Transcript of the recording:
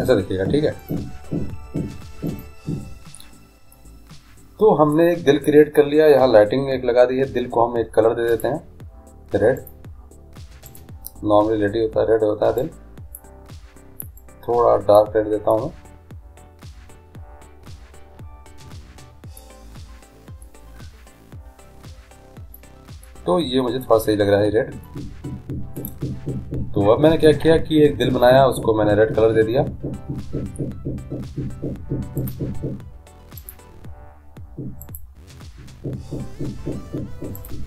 ऐसा दिखेगा, ठीक है। तो हमने एक दिल क्रिएट कर लिया, यहाँ लाइटिंग एक लगा दी है। दिल को हम एक कलर दे देते हैं, रेड। नॉर्मली रेड होता है दिल, थोड़ा डार्क रेड देता हूँ मैं। तो ये मुझे थोड़ा सही लग रहा है रेड। तो अब मैंने क्या किया कि एक दिल बनाया, उसको मैंने रेड कलर दे दिया।